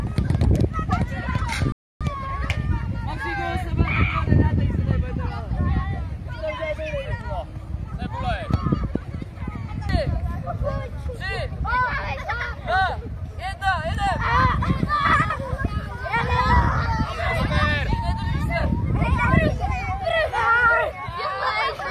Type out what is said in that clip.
(no speech)